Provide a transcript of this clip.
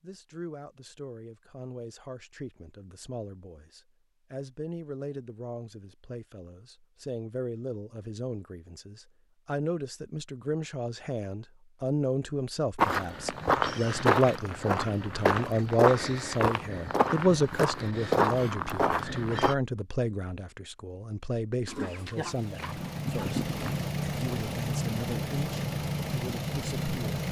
This drew out the story of Conway's harsh treatment of the smaller boys. As Benny related the wrongs of his playfellows, saying very little of his own grievances, I noticed that Mr. Grimshaw's hand, unknown to himself perhaps, rested lightly from time to time on Wallace's sunny hair. It was a custom with the larger pupils to return to the playground after school and play baseball until sundown. First, if you would advance another inch, he would have disappeared.